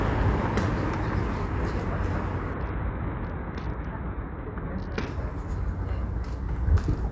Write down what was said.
(no speech)